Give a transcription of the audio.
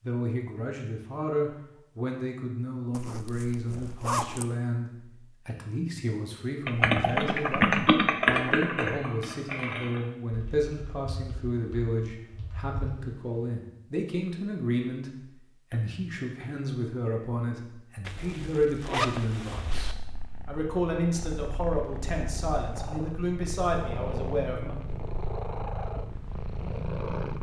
though he grudged the father when they could no longer graze on the pasture land. At least he was free from anxiety about him. One day, Pahom was sitting at home when a peasant passing through the village happened to call in. They came to an agreement, and he shook hands with her upon it and paid her a deposit in advance. I recall an instant of horrible, tense silence, and in the gloom beside me I was aware of